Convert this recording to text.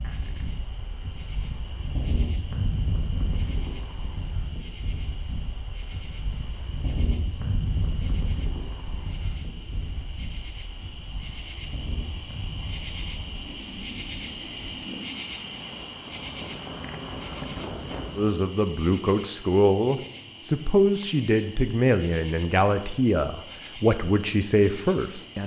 Of the Bluecoat School. Suppose she did Pygmalion and Galatea. What would she say first?